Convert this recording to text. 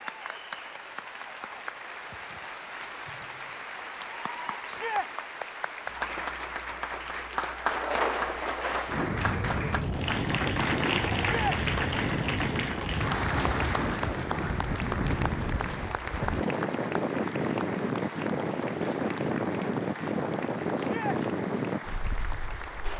(no speech)